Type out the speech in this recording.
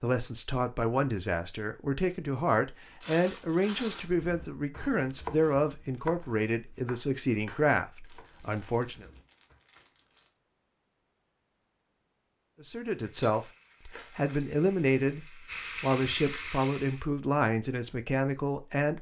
The lessons taught by one disaster were taken to heart and arrangements to prevent the recurrence thereof incorporated in the succeeding craft. Unfortunately, asserted itself had been eliminated while the ship followed improved lines in its mechanical and